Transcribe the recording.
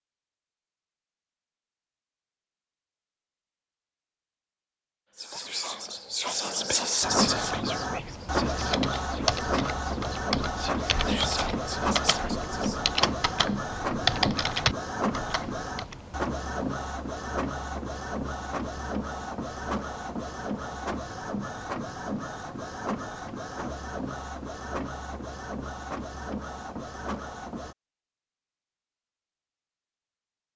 (no speech)